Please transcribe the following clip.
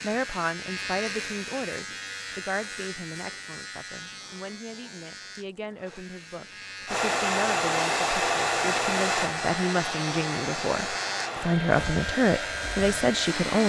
Thereupon, in spite of the king's orders, the guards gave him an excellent supper, and when he had eaten it, he again opened his book, but could see none of the wonderful pictures, which convinced him that he must have been dreaming before. Find her up in the turret, for they said she could only